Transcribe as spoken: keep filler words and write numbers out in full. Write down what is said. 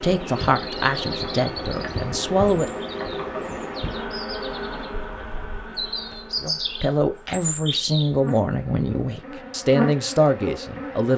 Take the heart out of the dead bird and swallow it. Pillow every single morning when you wake. Standing stargazing, a little